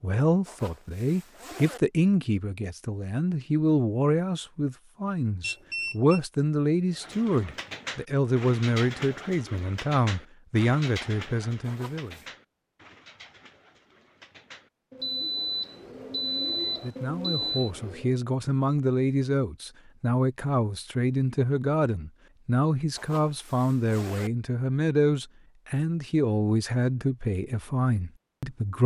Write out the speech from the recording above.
Well, thought they, if the innkeeper gets the land, he will worry us with fines, worse than the lady's steward. The elder was married to a tradesman in town, the younger to a peasant in the village. But now a horse of his got among the lady's oats, now a cow strayed into her garden, now his calves found their way into her meadows, and he always had to pay a fine.